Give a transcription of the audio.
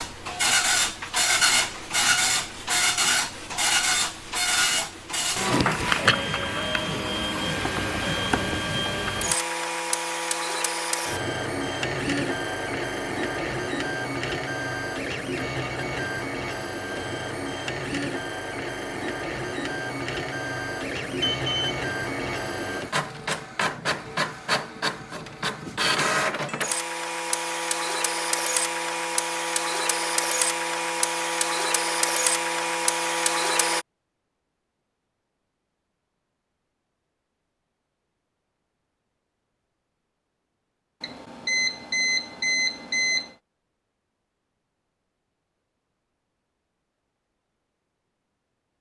(no speech)